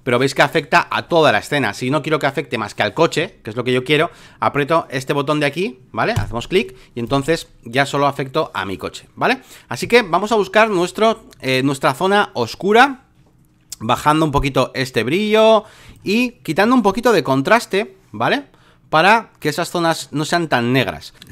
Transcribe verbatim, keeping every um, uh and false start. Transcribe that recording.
pero veis que afecta a toda la escena. Si no quiero que afecte más que al coche, que es lo que yo quiero, aprieto este botón de aquí, ¿vale? Hacemos clic y entonces ya solo afecto a mi coche, ¿vale? Así que vamos a buscar nuestro, eh, nuestra zona oscura, bajando un poquito este brillo y quitando un poquito de contraste, ¿vale? Para que esas zonas no sean tan negras.